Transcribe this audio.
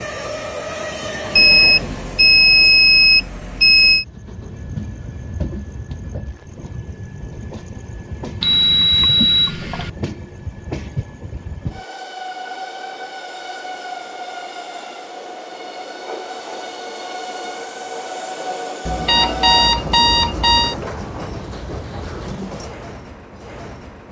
(no speech)